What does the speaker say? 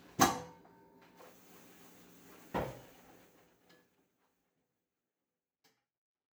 (no speech)